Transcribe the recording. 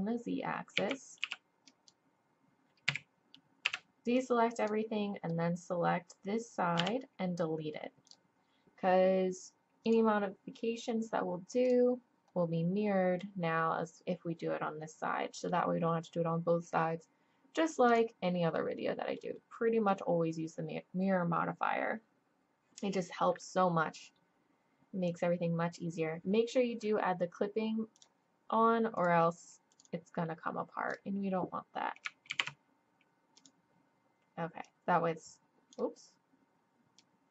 the z-axis. Deselect everything and then select this side and delete it, because any modifications that we'll do will be mirrored now as if we do it on this side, so that way we don't have to do it on both sides, just like any other video that I do. Pretty much always use the mirror modifier. It just helps so much. It makes everything much easier. Make sure you do add the clipping on, or else it's gonna come apart and we don't want that. Okay, that way it's, oops,